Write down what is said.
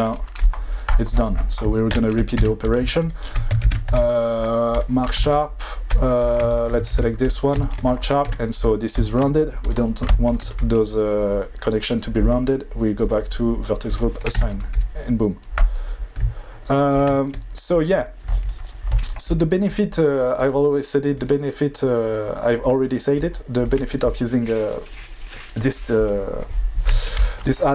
Now it's done. So we're going to repeat the operation. Mark sharp, let's select this one, mark sharp, and so this is rounded. We don't want those connections to be rounded. We go back to vertex group assign, and boom. So yeah, so the benefit, I've always said it, the benefit, I've already said it, the benefit of using this